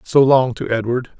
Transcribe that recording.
So long to Edward.